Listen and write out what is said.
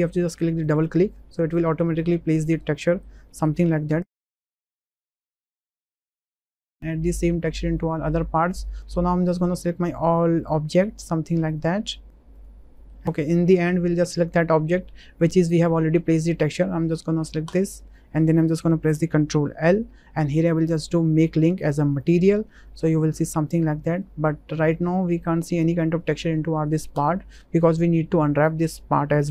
You have to just click the double click, so it will automatically place the texture, something like that. Add the same texture into all other parts. So now I'm just going to select my all objects, something like that. Okay, in the end we'll just select that object which is we have already placed the texture. I'm just going to select this, and then I'm just going to press the Ctrl L, and here I will just do make link as a material. So you will see something like that, but right now we can't see any kind of texture into this part because we need to unwrap this part as well.